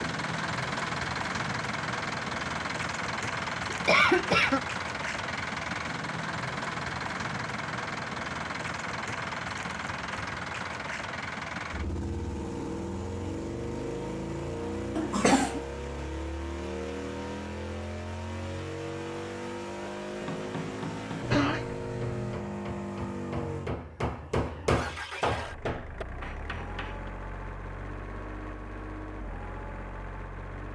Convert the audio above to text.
(no speech)